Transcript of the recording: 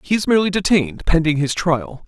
He's merely detained pending his trial.